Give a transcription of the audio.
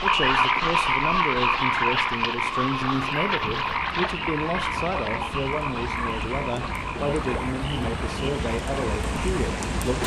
Also, the curse of a number of interesting little streams in this neighbourhood, which have been lost sight of for one reason or the other by the gentleman who made the survey at a later period. Look